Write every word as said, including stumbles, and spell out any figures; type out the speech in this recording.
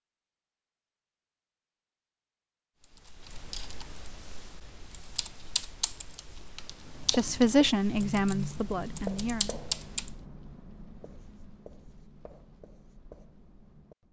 The physician examines the blood and the urine.